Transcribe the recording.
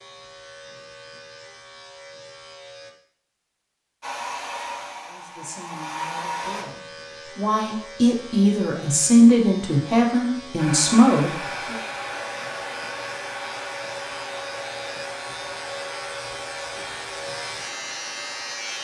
Why, it either ascended into heaven in smoke,